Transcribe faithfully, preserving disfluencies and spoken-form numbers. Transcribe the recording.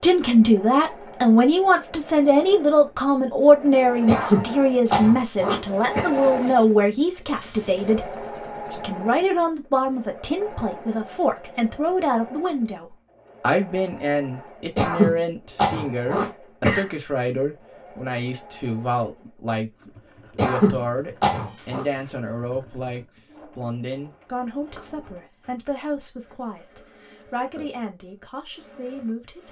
Jin can do that, and when he wants to send any little common, ordinary, mysterious message to let the world know where he's captivated, he can write it on the bottom of a tin plate with a fork and throw it out of the window. I've been an itinerant singer, a circus rider, when I used to vault like Leotard and dance on a rope like Blondin. Gone home to supper, and the house was quiet. Raggedy Andy cautiously moved his